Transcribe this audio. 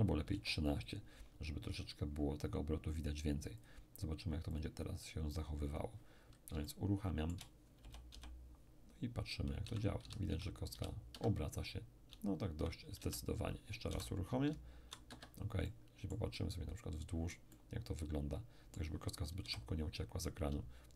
albo lepiej 13, żeby troszeczkę było tego obrotu widać więcej. Zobaczymy, jak to będzie teraz się zachowywało. A więc uruchamiam i patrzymy, jak to działa. Widać, że kostka obraca się, no tak dość zdecydowanie. Jeszcze raz uruchomię. OK, jeśli popatrzymy sobie na przykład wzdłuż, jak to wygląda, tak żeby kostka zbyt szybko nie uciekła z ekranu,